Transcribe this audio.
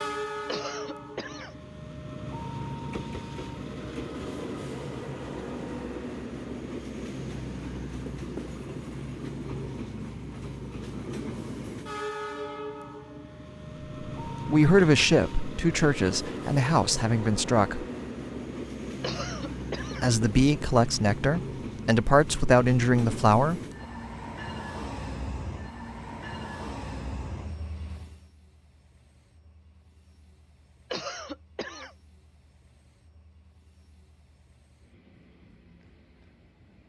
We heard of a ship, 2 churches, and a house having been struck. As the bee collects nectar and departs without injuring the flower,